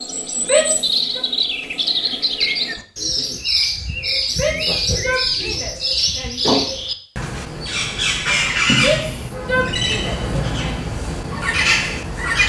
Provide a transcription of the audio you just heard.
(no speech)